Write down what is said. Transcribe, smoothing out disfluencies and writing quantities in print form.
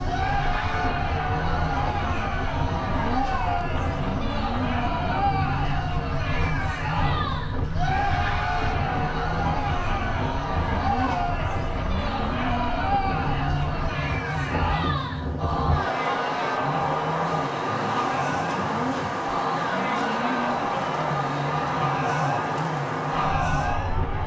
(no speech)